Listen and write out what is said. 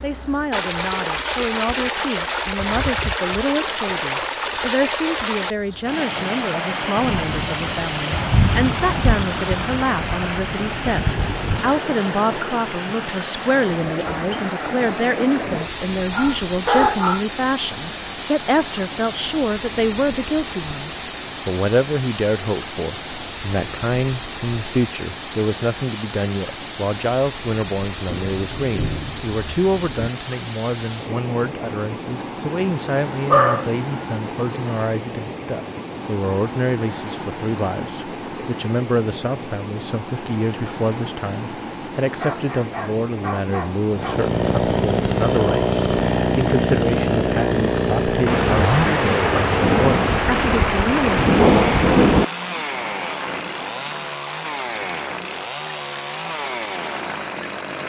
They smiled and nodded, showing all their teeth, and the mother took the littlest baby, for there seemed to be a very generous number of the smaller members of the family, and sat down with it in her lap on the rickety step. Alfred and Bob Cropper looked her squarely in the eyes and declared their innocence in their usual gentlemanly fashion, yet Esther felt sure that they were the guilty ones. But whatever he dared hope for, in that kind in the future, there was nothing to be done yet, while Giles Winterbourne's memory was green. They were too overdone to make more than one-word utterances, so waiting silently in the blazing sun, closing our eyes against the dusk. They were ordinary leases for 3 lives, which a member of the South family, some 50 years before this time, had accepted of the lord of the manor in lieu of certain comfortables and other rights, in consideration of having the dilapidated house repaired by some lord. After the funeral,